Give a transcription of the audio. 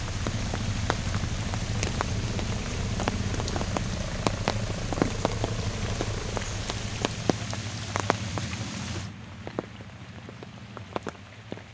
(no speech)